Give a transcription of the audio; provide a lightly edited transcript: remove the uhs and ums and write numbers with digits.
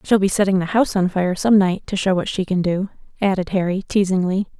She'll be setting the house on fire some night to show what she can do," added Harry, teasingly.